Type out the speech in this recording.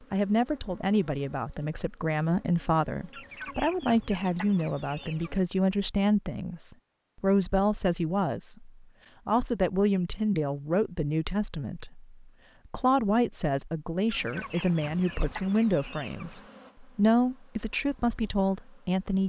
I have never told anybody about them except Grandma and Father, but I would like to have you know about them because you understand things. Rosebell says he was. Also that William Tyndale wrote the New Testament. Claude White says a glacier is a man who puts in window frames. No, if the truth must be told, Anthony